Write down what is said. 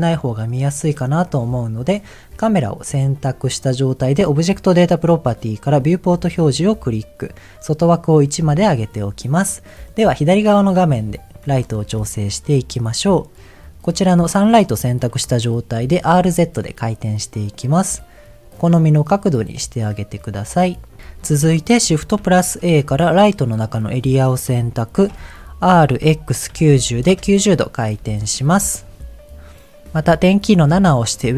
ない方が見やすいかなと思うので、カメラを選択した状態でオブジェクトデータプロパティからビューポート表示をクリック。外枠を1まで上げておきます。では左側の画面でライトを調整していきましょう。こちらのサンライト選択した状態で RZ で回転していきます。好みの角度にしてあげてください。続いて Shift+A からライトの中のエリアを選択。RX90 で90度回転します。また点キーの7を押して